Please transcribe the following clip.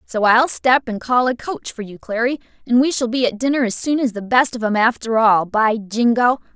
So I'll step and call a coach for you, Clary, and we shall be at dinner as soon as the best of 'em after all, by jingo!